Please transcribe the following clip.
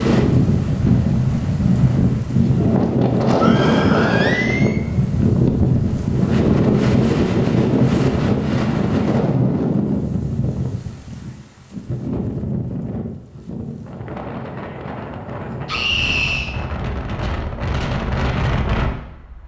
(no speech)